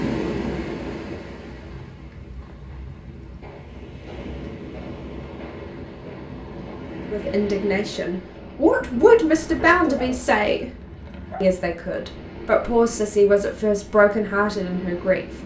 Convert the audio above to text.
With indignation. What would Mr. Bounderby say? As they could, but poor Sissy was at first broken-hearted in her grief.